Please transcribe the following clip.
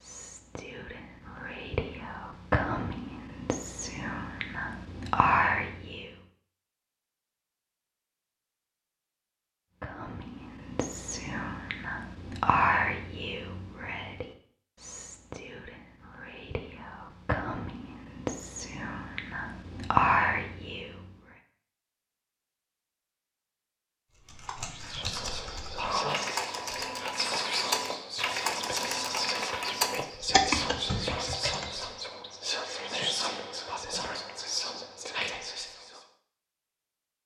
Student Radio coming soon. Are you coming soon? Are you ready? Student Radio coming soon. Are you ready?